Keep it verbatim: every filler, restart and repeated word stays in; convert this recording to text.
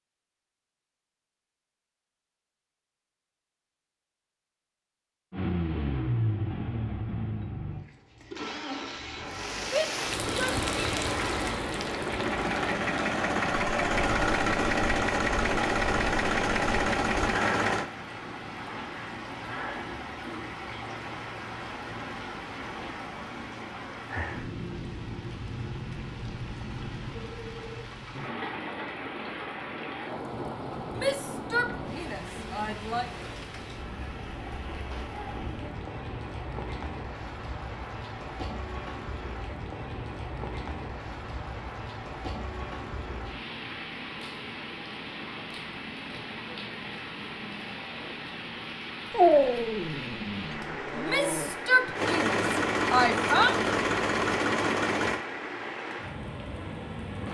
Mister Penis, I found